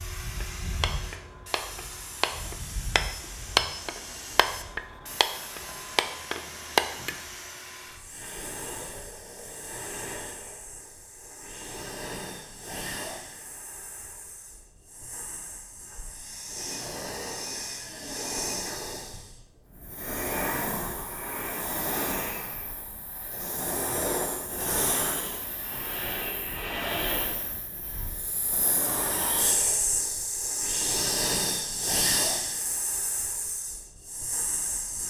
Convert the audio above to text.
(no speech)